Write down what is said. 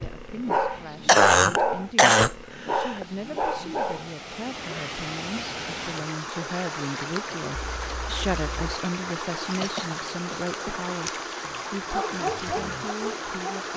Phineas flashed with indignation. She had never perceived that he had cared for her opinions as belonging to her the individual, shuddered as under the fascination of some great power repugnant to her whole previous